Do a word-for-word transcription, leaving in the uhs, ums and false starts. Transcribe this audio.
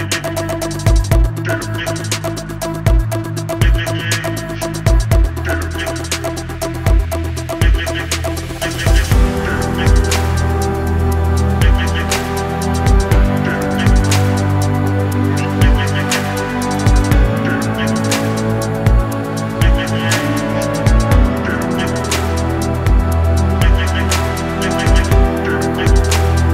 (no speech)